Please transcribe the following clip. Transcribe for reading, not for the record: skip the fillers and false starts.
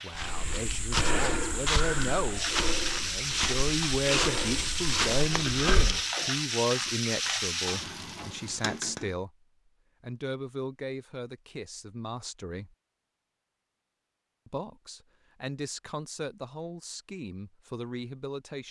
Well, there's your chance, whether or no. I'm sure he wears a beautiful diamond ring. He was inexorable, and she sat still, and d'Urberville gave her the kiss of mastery. Box, and disconcert the whole scheme for the rehabilitation